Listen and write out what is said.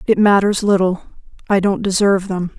It matters little. I don't deserve them.